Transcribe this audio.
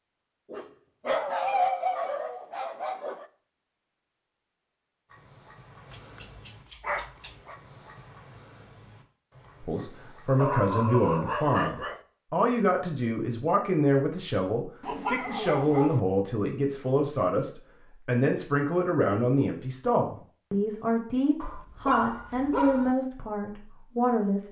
From a cousin who owned a farm. All you got to do is walk in there with a shovel, stick the shovel in the hole till it gets full of sawdust, and then sprinkle it around on the empty stall. These are deep, hot, and for the most part, waterless